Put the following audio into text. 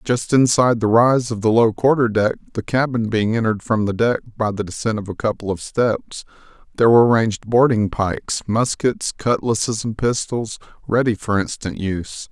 Just inside the rise of the low quarterdeck, the cabin being entered from the deck by the descent of a couple of steps, there were ranged boarding pikes, muskets, cutlasses, and pistols, ready for instant use.